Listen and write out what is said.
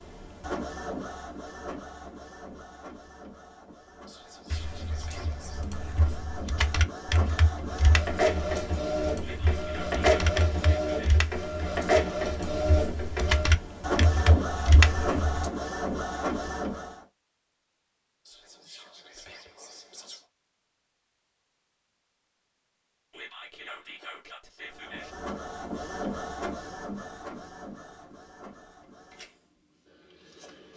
(no speech)